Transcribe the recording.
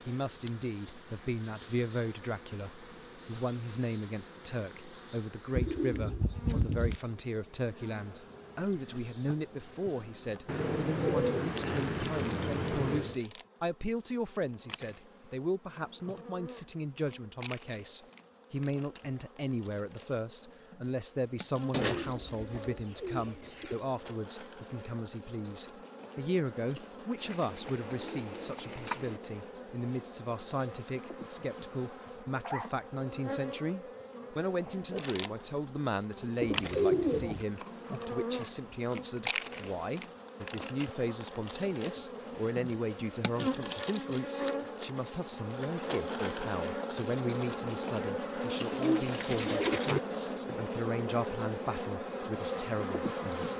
He must indeed have been that Voivode Dracula, who won his name against the Turk over the great river on the very frontier of Turkey land. "Oh, that we had known it before," he said, "for then you might have reached him in time to send for Lucy. I appeal to your friends," he said. "They will perhaps not mind sitting in judgment on my case. He may not enter anywhere at the first, unless there be someone of the household who bid him to come, though afterwards he can come as he please. A year ago, which of us would have received such a possibility in the midst of our scientific, sceptical, matter-of-fact 19th century? When I went into the room, I told the man that a lady would like to see him, to which he simply answered, 'Why? If this new phase was spontaneous, or in any way due to her unconscious influence, she must have some rare gift or power, so when we meet in the study, we shall all be informed as to facts, and can arrange our plan of battle with this terrible and mysterious